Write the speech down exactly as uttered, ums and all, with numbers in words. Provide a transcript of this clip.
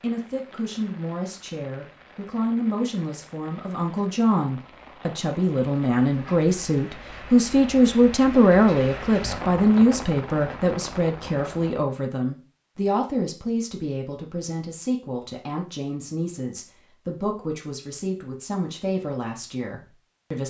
In a thick-cushioned Morris chair reclined the motionless form of Uncle John, a chubby little man in a gray suit, whose features were temporarily eclipsed by the newspaper that was spread carefully over them. The author is pleased to be able to present a sequel to Aunt Jane's Nieces, the book which was received with so much favor last year.